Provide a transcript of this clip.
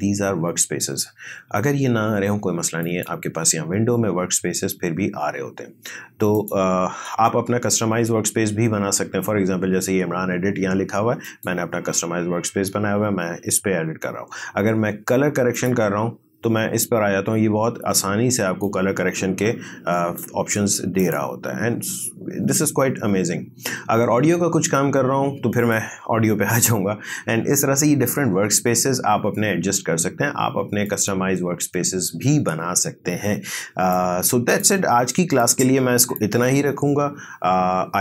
These are work spaces. अगर ये ना आ रहे हो कोई मसला नहीं है, आपके पास यहाँ विंडो में वर्क स्पेसेस फिर भी आ रहे होते हैं, तो आप अपना कस्टमाइज वर्क स्पेस भी बना सकते हैं। फॉर एग्जांपल जैसे ये इमरान एडिट यहाँ लिखा हुआ है, मैंने अपना कस्टमाइज वर्क स्पेस बनाया हुआ है, मैं इस पर एडिट कर रहा हूँ। अगर मैं कलर करेक्शन कर रहा हूँ तो मैं इस पर आ जाता हूँ, ये बहुत आसानी से आपको कलर करेक्शन के ऑप्शंस दे रहा होता है and this is quite amazing. अगर ऑडियो का कुछ काम कर रहा हूँ तो फिर मैं ऑडियो पे आ जाऊँगा एंड इस तरह से ये डिफरेंट वर्क स्पेसेस आप अपने एडजस्ट कर सकते हैं, आप अपने कस्टमाइज वर्क स्पेसेस भी बना सकते हैं। सो दैट्स इट, आज की क्लास के लिए मैं इसको इतना ही रखूँगा।